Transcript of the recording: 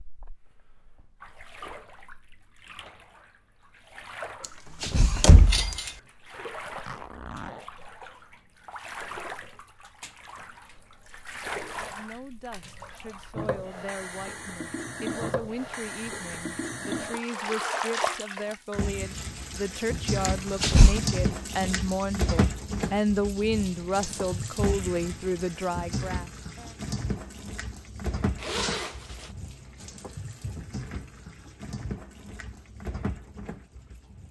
Dust should soil their whiteness. It was a wintry evening. The trees were stripped of their foliage. The churchyard looked naked and mournful, and the wind rustled coldly through the dry grass.